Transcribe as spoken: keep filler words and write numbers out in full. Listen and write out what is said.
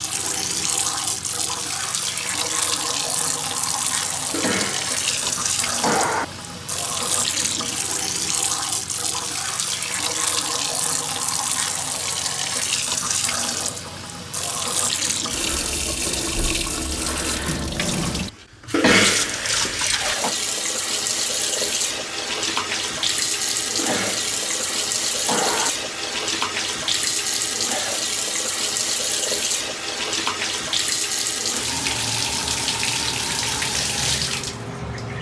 (no speech)